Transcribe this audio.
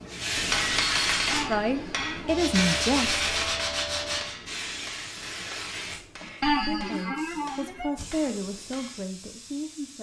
Right? It is my guess. Okay. His prosperity was so great that he himself